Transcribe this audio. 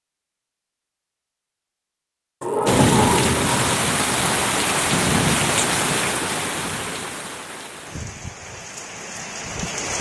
(no speech)